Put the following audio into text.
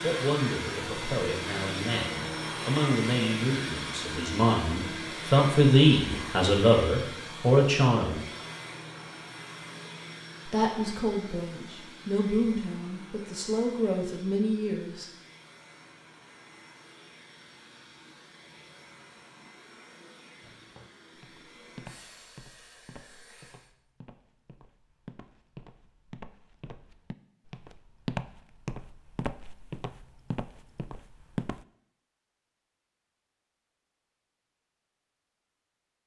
What wonder that the poet Harry Mann, among the many movements of his mind, felt for thee as a lover or a child? That was Coldbranch, no boomtown, but the slow growth of many years.